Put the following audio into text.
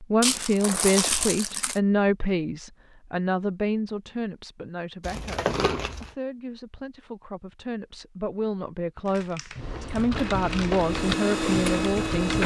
One field bears wheat and no peas, another beans or turnips but no tobacco. A third gives a plentiful crop of turnips but will not bear clover. Coming to Barton was, in her opinion, of all things,